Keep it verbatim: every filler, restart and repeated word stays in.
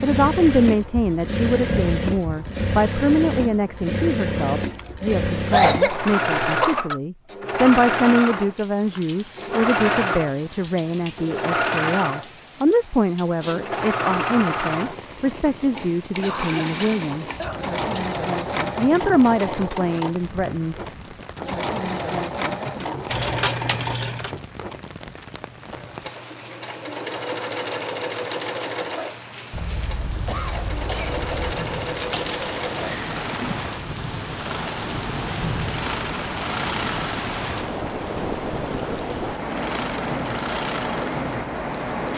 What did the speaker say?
It has often been maintained that she would have gained more by permanently annexing to herself via Pistoia, Naples, and Sicily, than by sending the Duke of Anjou or the Duke of Berry to reign at the Escurial. On this point, however, if on any point, respect is due to the opinion of William. The Emperor might have complained and threatened